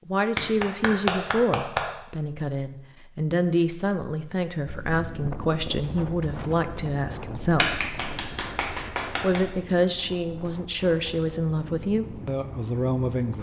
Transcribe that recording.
"Why did she refuse you before?" Benny cut in, and Dundee silently thanked her for asking the question he would have liked to ask himself. "Was it because she wasn't sure she was in love with you?" "Of the realm of England.